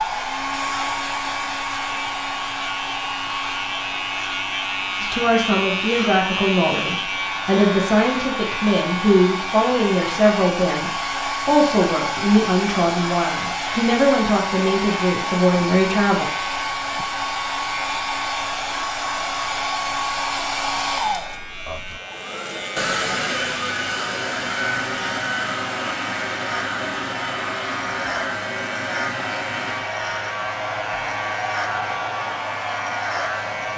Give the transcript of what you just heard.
To our summit geographical knowledge, and of the scientific men who, following their several bents, also worked in the untrodden wilds. He never went off the native routes of ordinary travel.